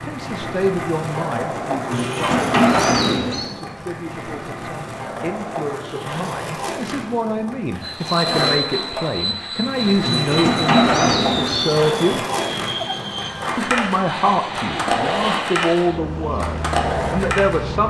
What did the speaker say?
What's the state of your mind attributable to some influence of mine? This is what I mean. If I can make it plain, can I use noble to serve you? I bring my heart to you, last of all the world, and that there was some